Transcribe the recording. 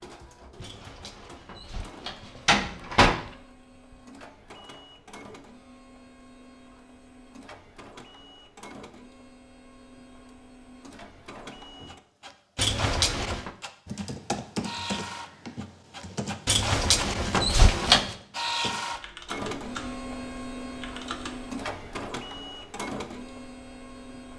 (no speech)